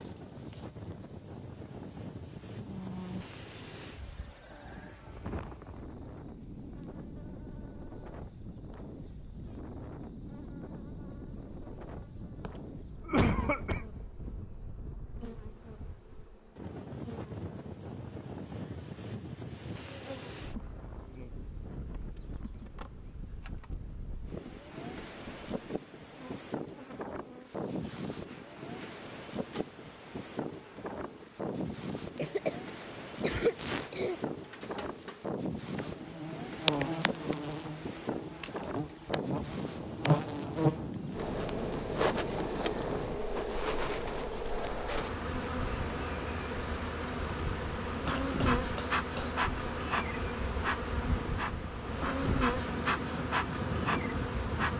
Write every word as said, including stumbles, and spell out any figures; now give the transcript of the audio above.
Mm,